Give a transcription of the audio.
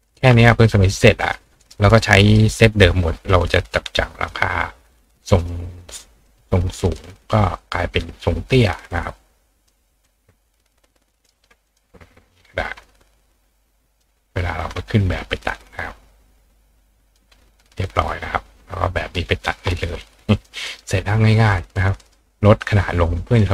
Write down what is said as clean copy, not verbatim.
แค่นี้เพิ่งสมิธเสร็จอะแล้วก็ใช้เซตเดิมหมดเราจะจับจากราคาทรงสูงก็กลายเป็นทรงเตี้ยนะครับเวลาเราก็ขึ้นแบบไปตัดนะครับเรียบร้อยนะครับแล้วก็แบบนี้ไปตัดได้เลยเสร็จง่ายๆนะครับลดขนาดลงเพื่อ